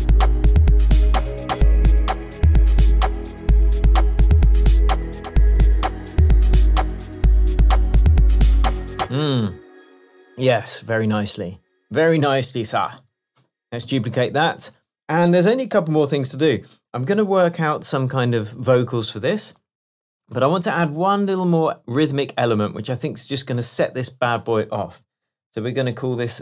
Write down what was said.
Yes, very nicely. Very nicely, sir. Let's duplicate that. And there's only a couple more things to do. I'm going to work out some kind of vocals for this, but I want to add one little more rhythmic element, which I think is just going to set this bad boy off. So we're going to call this